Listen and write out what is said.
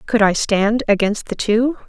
Could I stand against the two?